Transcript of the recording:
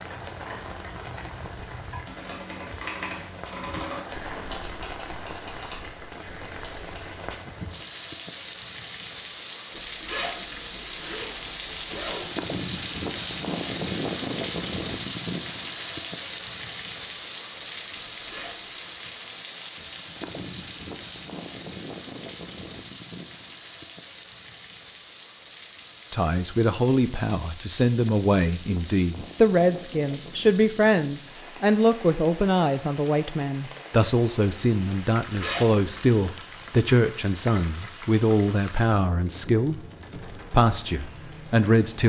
Ties with a holy power to send them away indeed. The redskins should be friends, and look with open eyes on the white men. Thus also sin and darkness follow still the church and sun, with all their power and skill. Pasture and red till